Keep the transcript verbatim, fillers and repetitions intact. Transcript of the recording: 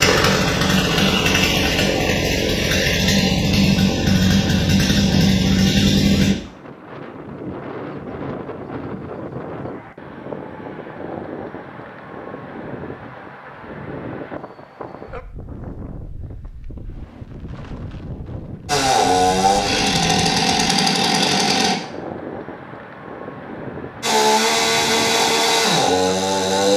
(no speech)